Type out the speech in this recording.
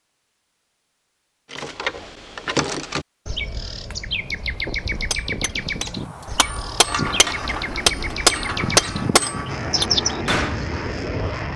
(no speech)